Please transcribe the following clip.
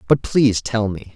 But please tell me,